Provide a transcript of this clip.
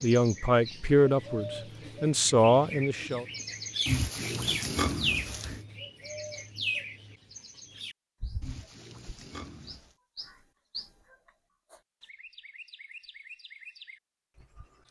The young pike peered upwards and saw in the shelter